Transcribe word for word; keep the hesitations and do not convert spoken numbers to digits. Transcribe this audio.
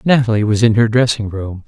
Natalie was in her dressing room,